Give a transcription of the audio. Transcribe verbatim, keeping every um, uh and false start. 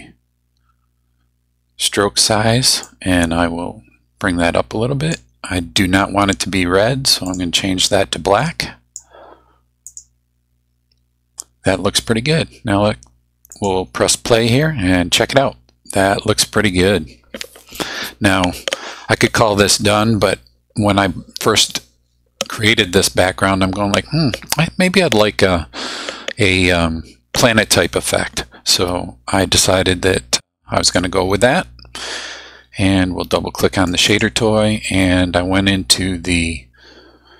stroke size, and I will bring that up a little bit. I do not want it to be red, so I'm going to change that to black. That looks pretty good. Now look, we'll press play here and check it out. That looks pretty good. Now I could call this done, but when I first created this background, I'm going like, hmm, maybe I'd like a, a um, planet type effect. So I decided that I was going to go with that. And we'll double click on the shader toy, and I went into the